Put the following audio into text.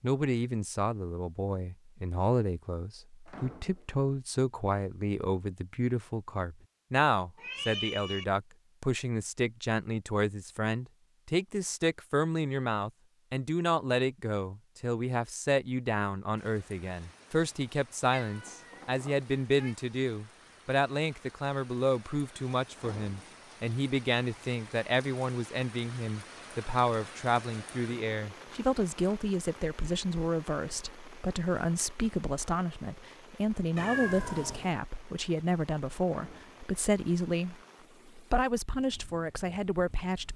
Nobody even saw the little boy, in holiday clothes, who tiptoed so quietly over the beautiful carpet. "Now," said the elder duck, pushing the stick gently towards his friend, "take this stick firmly in your mouth, and do not let it go till we have set you down on earth again." First he kept silence, as he had been bidden to do, but at length the clamor below proved too much for him, and he began to think that everyone was envying him the power of traveling through the air. She felt as guilty as if their positions were reversed, but to her unspeakable astonishment, Anthony not only lifted his cap, which he had never done before, but said easily, "But I was punished for it because I had to wear patched